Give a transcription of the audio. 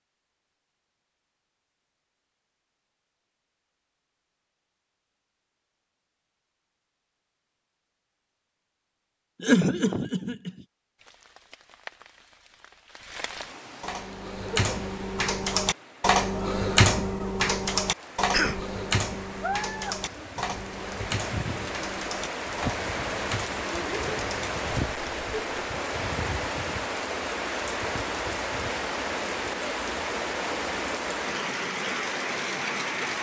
(no speech)